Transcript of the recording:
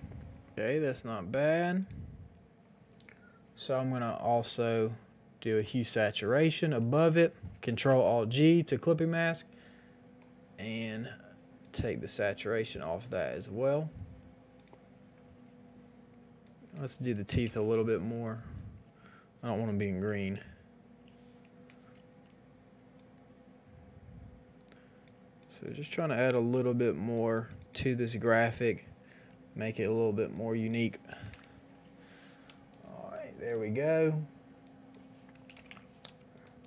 Okay, that's not bad. So I'm going to also do a hue saturation above it. Control-Alt-G to clipping mask. And take the saturation off that as well. Let's do the teeth a little bit more. I don't want them being green. So just trying to add a little bit more to this graphic. Make it a little bit more unique. Alright, there we go.